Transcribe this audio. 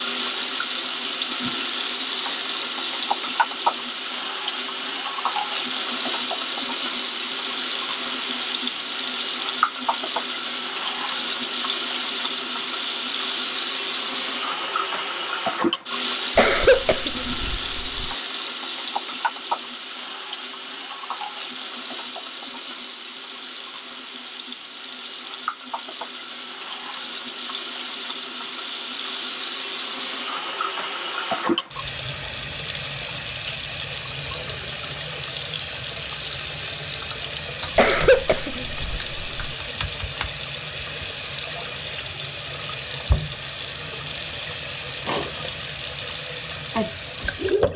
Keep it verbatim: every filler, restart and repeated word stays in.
I